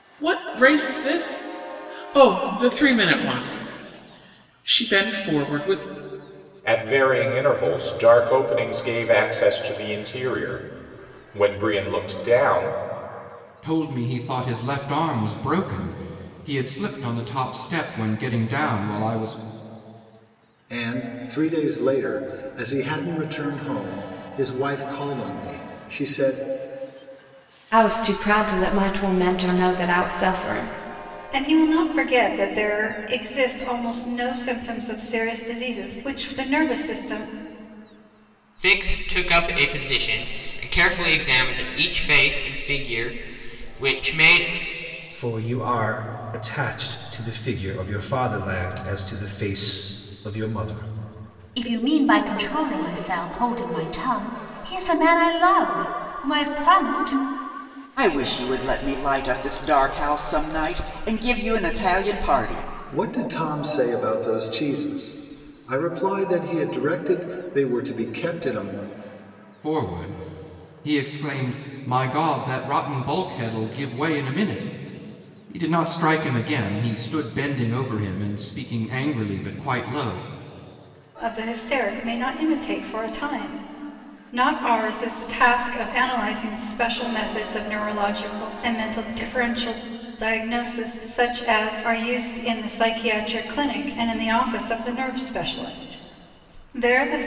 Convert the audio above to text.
What race is this? Oh, the 3-minute one. She bent forward with... At varying intervals, dark openings gave access to the interior. When Brian looked down... Told me he thought his left arm was broken. He had slipped on the top step when getting down while I was... And 3 days later, as he hadn't returned home, his wife called on me. She said, I was too proud to let my tormentor know that I was suffering. And you will not forget that there exist almost no symptoms of serious diseases, which the nervous system... Fix took up a position and carefully examined each face and figure, which made... For you are attached to the figure of your fatherland as to the face of your mother. If you mean by controlling myself, holding my tongue, he's the man I love, whom I've promised to... I wish you would let me light up this dark house some night and give you an Italian party. What did Tom say about those cheeses? I replied that he had directed they were to be kept in a... Forward. He exclaimed, My God, that rotten bulkhead'll give way in a minute. He did not strike him again. He stood bending over him and speaking angrily but quite low. Of the hysteric may not imitate for a time. Not ours is the task of analyzing special methods of neurological and mental differential diagnosis such as are used in the psychiatric clinic and in the office of the nerve specialist. There the